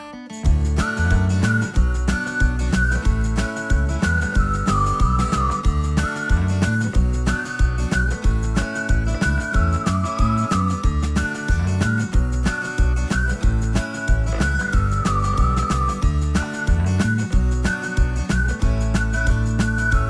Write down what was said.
(no speech)